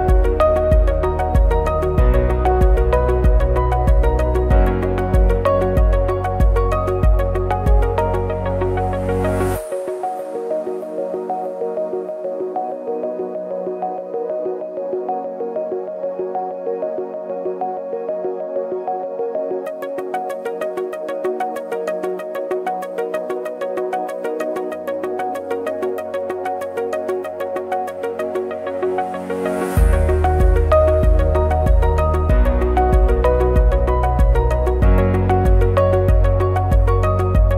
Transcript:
(no speech)